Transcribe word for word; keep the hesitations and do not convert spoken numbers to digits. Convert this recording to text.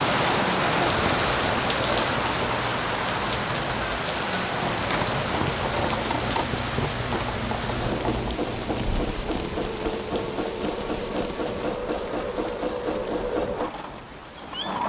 (no speech)